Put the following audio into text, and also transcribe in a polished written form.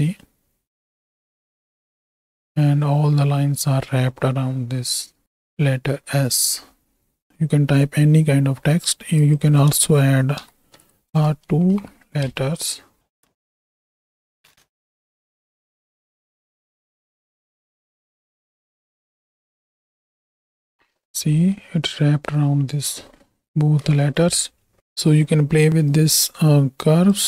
and all the lines are wrapped around this letter S. You can type any kind of text. You can also add 2 letters. See, it's wrapped around this both the letters. So you can play with this curves